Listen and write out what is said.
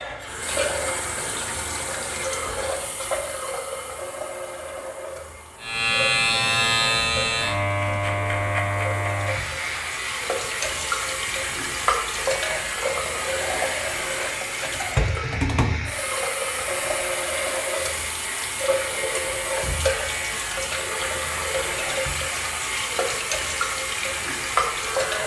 (no speech)